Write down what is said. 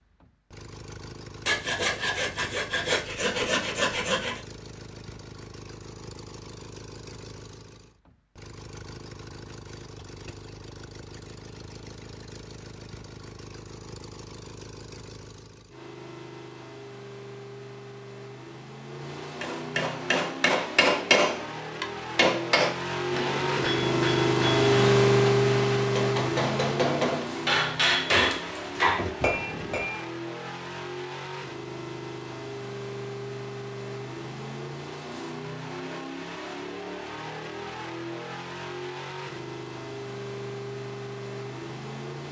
(no speech)